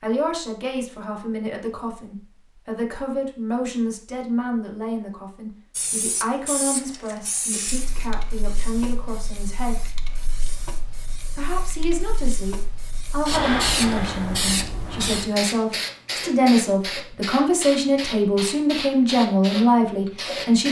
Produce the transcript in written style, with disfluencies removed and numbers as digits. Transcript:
Alyosha gazed for half a minute at the coffin, at the covered, motionless, dead man that lay in the coffin, with the icon on his breast and the peaked cap with the rectangular cross on his head. Perhaps he is not asleep. I'll have an explanation with him, she said to herself. To Denisov, the conversation at table soon became general and lively, and she